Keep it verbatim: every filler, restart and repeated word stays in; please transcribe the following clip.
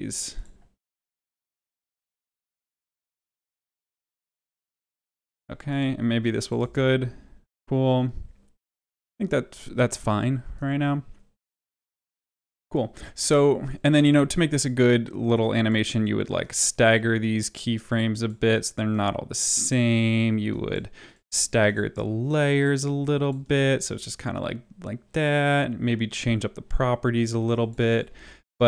these. Okay, and maybe this will look good. Cool. I think that that's fine right now. Cool. So, and then, you know, to make this a good little animation, you would like stagger these keyframes a bit so they're not all the same. You would stagger the layers a little bit. So it's just kind of like, like that. Maybe change up the properties a little bit.